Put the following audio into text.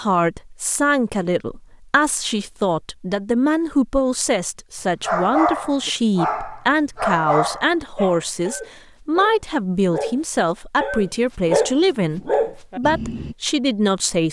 heart sank a little as she thought that the man who possessed such wonderful sheep and cows and horses might have built himself a prettier place to live in. But she did not say